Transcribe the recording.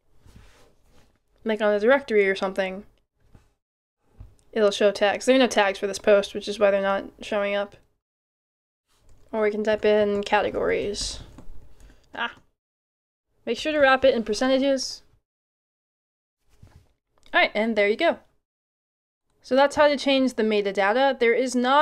like on the directory or something, it'll show tags. There are no tags for this post, which is why they're not showing up. Or we can type in categories. Make sure to wrap it in percentages. Alright, and there you go. So that's how to change the metadata. There is not